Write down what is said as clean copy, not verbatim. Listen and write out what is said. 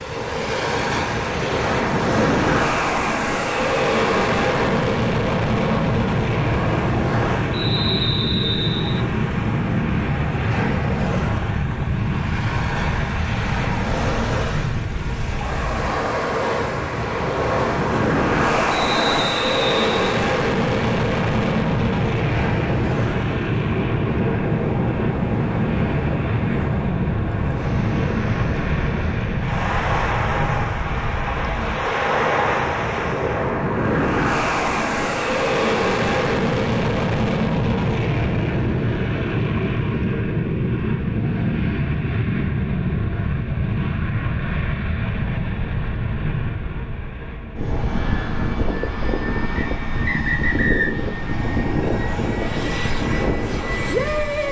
(no speech)